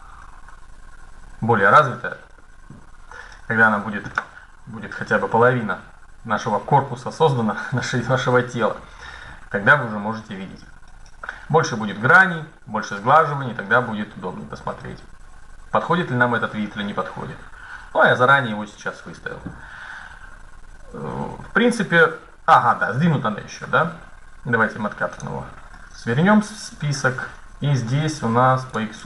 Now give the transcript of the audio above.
более развитая, когда она будет хотя бы половина нашего корпуса создана, нашего тела, тогда вы уже можете видеть. Больше будет граней, больше сглаживаний, тогда будет удобнее посмотреть, подходит ли нам этот вид или не подходит. Ну, а я заранее его сейчас выставил. В принципе, ага, да, сдвинуть надо еще, да? Давайте мы откатываем его. Свернем список, и здесь у нас по X